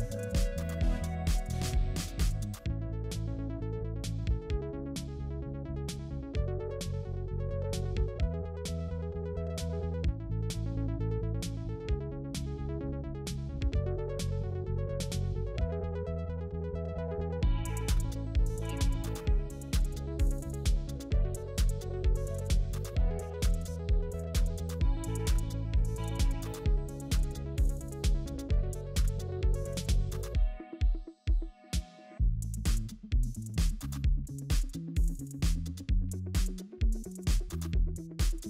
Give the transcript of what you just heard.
(no speech)